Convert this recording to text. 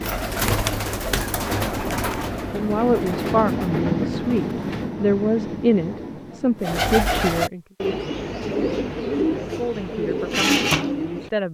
And while it was far from being sweet, there was in it something of good cheer and scolding Peter for coming instead of